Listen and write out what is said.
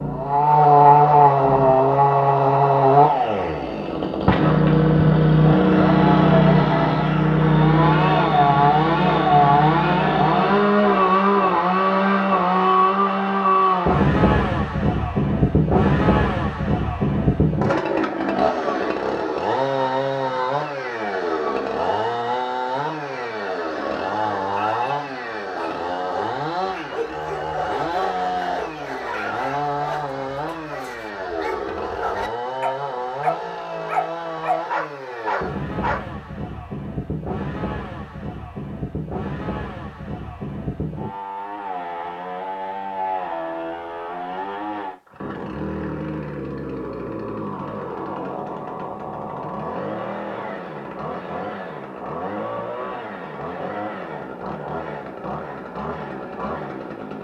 (no speech)